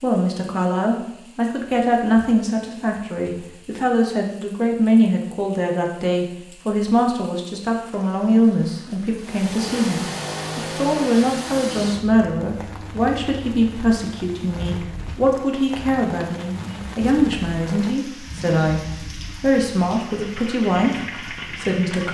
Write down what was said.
Well, Mr. Carlyle, I could get at nothing satisfactory. The fellow said that a great many had called there that day, for his master was just up from a long illness, and people came to see him. If Thorn were not Hallijohn's murderer, why should he be persecuting me? What would he care about me? A youngish man, isn't he? Said I. Very smart, with a pretty wife, said Mr.